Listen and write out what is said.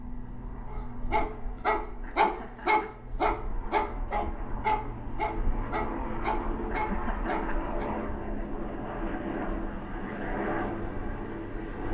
(no speech)